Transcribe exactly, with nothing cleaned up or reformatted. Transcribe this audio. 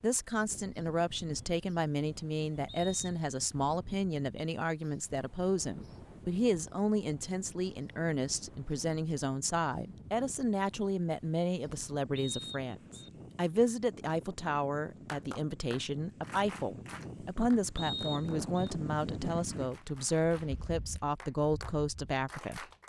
This constant interruption is taken by many to mean that Edison has a small opinion of any arguments that oppose him, but he is only intensely in earnest in presenting his own side. Edison naturally met many of the celebrities of France. I visited the Eiffel Tower at the invitation of Eiffel. Upon this platform, he was going to mount a telescope to observe an eclipse off the Gold Coast of Africa.